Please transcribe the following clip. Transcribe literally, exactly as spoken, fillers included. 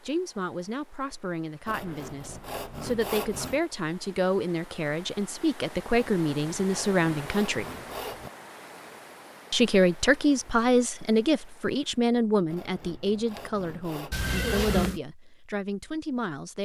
James Mott was now prospering in the cotton business, so that they could spare time to go in their carriage and speak at the Quaker meetings in the surrounding country. She carried turkeys, pies, and a gift for each man and woman at the Aged Colored Home in Philadelphia, driving twenty miles there.